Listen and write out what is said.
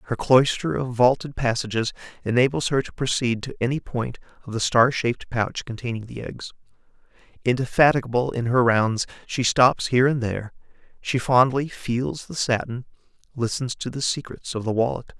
Her cloister of vaulted passages enables her to proceed to any point of the star-shaped pouch containing the eggs. Indefatigable in her rounds, she stops here and there. She fondly feels the satin, listens to the secrets of the wallet.